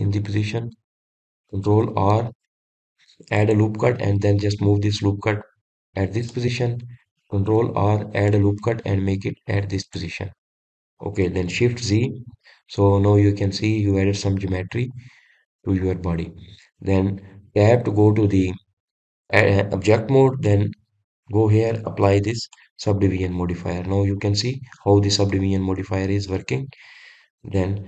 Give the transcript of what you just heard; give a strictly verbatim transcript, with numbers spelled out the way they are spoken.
in the position, control R, add a loop cut, and then just move this loop cut at this position, control R, add a loop cut and make it at this position. Okay, then shift Z. So now you can see you added some geometry to your body. Then tab to go to the uh, object mode, then go here, apply this subdivision modifier. Now you can see how the subdivision modifier is working. Then